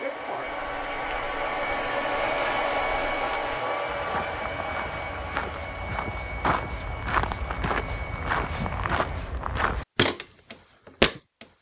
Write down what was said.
(no speech)